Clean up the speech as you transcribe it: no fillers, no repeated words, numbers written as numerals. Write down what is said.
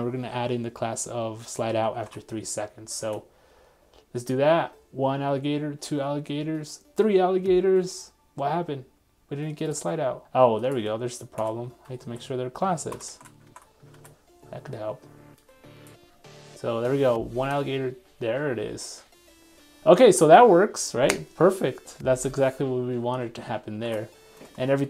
We're going to add in the class of slide out after 3 seconds. So let's do that. 1 alligator, 2 alligators, 3 alligators. What happened? We didn't get a slide out. Oh, there we go. There's the problem. I need to make sure they're classes. That could help. So there we go. 1 alligator. There it is. Okay, so that works, right? Perfect. That's exactly what we wanted to happen there. And everything